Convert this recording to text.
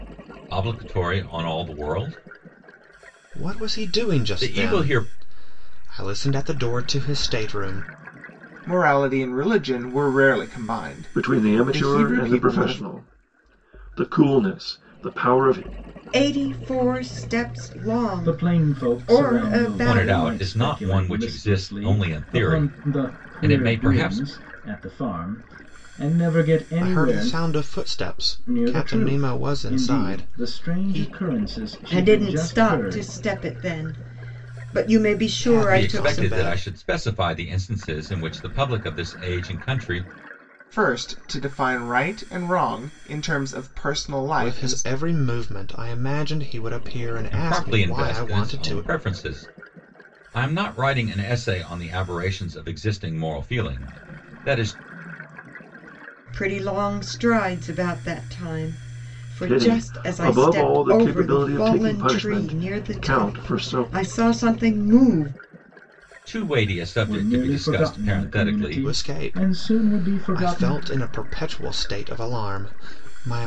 Obligatory on all the world? What was he doing just then? The eagle here... I listened at the door to his stateroom. Morality and religion were rarely combined. Between the amateur and the professional. The coolness, the power of... 84 steps long. The plain folks pointed out is not one which exists only in theory, and it may perhaps... at the farm, and never get anywhere. I heard the sound of footsteps. Captain Nemo was inside. Indeed, the strange occurrences I didn't stop to step it then. But you may be sure I took expected that I should specify the instances in which the public of this age and country... First, to define right and wrong in terms of personal life. With his every movement, I imagined he would appear and ask me why I wanted to. Preferences. I am not writing an essay on the aberrations of existing moral feeling. That is... Pretty long strides about that time. For just as I stepped over the fallen tree near the top, I saw something move. Too weighty a subject to be discussed parenthetically. To escape. And soon would be forgotten. I felt in a perpetual state of alarm. My